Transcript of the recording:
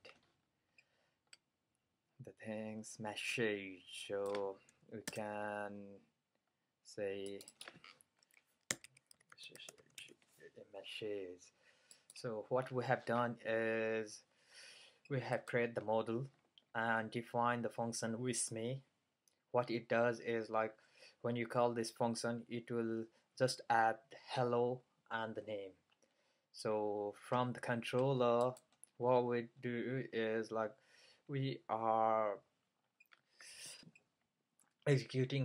the thanks message. So we can say message. So what we have done is we have created the model and define the function WithMe. What it does is, like, when you call this function, it will just add hello and the name. So from the controller, what we do is, like, we are executing